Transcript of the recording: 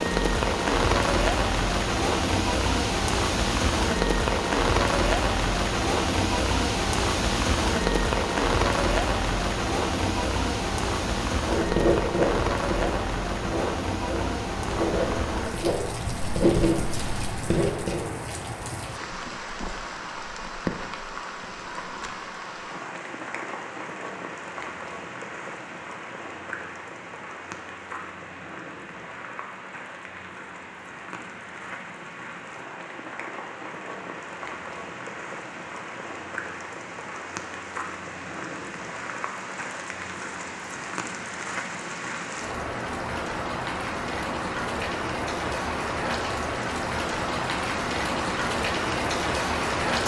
(no speech)